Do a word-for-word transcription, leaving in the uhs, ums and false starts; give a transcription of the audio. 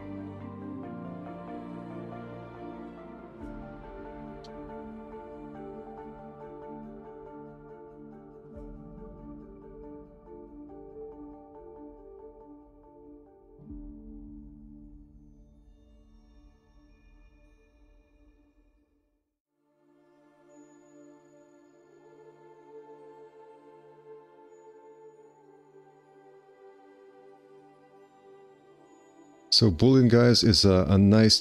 So Boolean guys is a, a nice